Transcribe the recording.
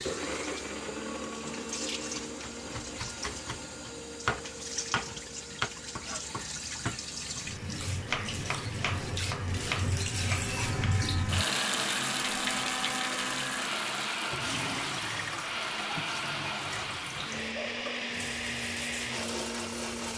(no speech)